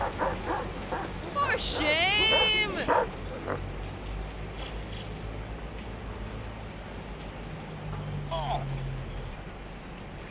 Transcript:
For shame! Oh.